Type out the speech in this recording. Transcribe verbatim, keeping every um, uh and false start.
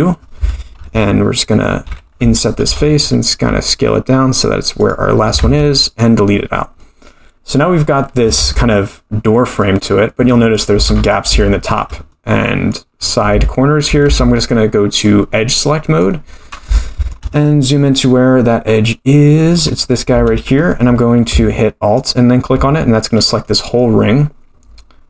and we're just gonna inset this face and kind of scale it down so that it's where our last one is, and delete it out. So now we've got this kind of door frame to it, but you'll notice there's some gaps here in the top and side corners here. So I'm just gonna go to edge select mode and zoom into where that edge is. It's this guy right here, and I'm going to hit Alt and then click on it, and that's gonna select this whole ring.